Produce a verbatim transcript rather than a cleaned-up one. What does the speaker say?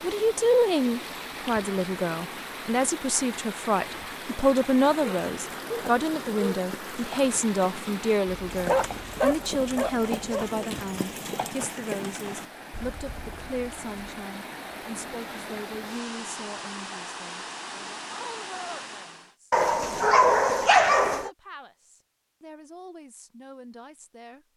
"What are you doing?" cried the little girl, and as he perceived her fright, he pulled up another rose, got in at the window, and hastened off from dear little girl. And the children held each other by the hand, kissed the roses, looked up at the clear sunshine, and spoke as though they really saw angels there. The palace. There is always snow and ice there.